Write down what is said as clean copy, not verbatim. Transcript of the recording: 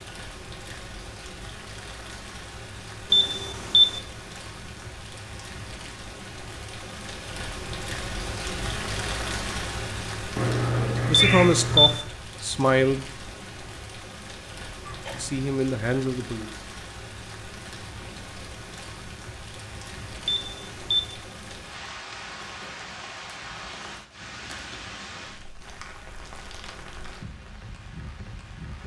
Mr. Thomas coughed, smiled. See him in the hands of the police.